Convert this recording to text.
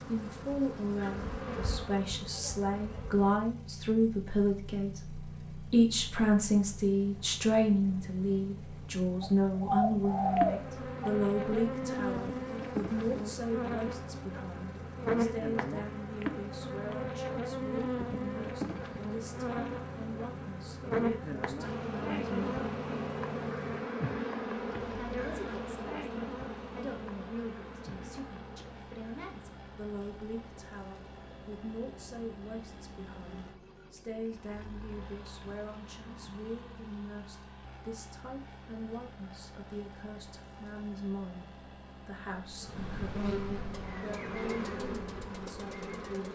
In full array the spacious sleigh glides through the pillared gate. Each prancing steed, straining to lead, draws no unwilling mate. The low bleak tower, with naught save wastes behind, stares down the abyss whereon chance will unversed this tale and roughness of the accursed lands mine. Now there was a case last night. I don't mean a real ghost in a supernature way, but in a man's way. The low bleak tower, with naught save wastes behind, stares down the abyss whereon chance reared and nursed this type and likeness of the accursed man's mind, the house accursed, where horrid deed and sorrow breed.